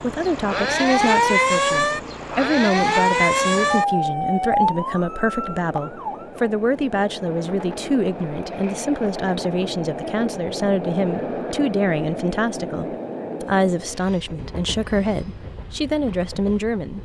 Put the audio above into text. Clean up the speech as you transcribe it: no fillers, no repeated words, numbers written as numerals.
With other topics, he was not so fortunate. Every moment brought about some new confusion and threatened to become a perfect babble, for the worthy bachelor was really too ignorant, and the simplest observations of the counselor sounded to him too daring and fantastical. Eyes of astonishment, and shook her head. She then addressed him in German.